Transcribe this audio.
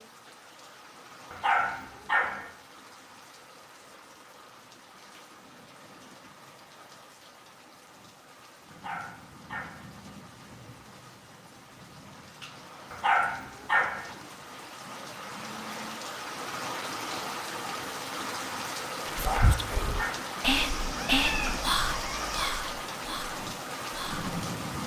(no speech)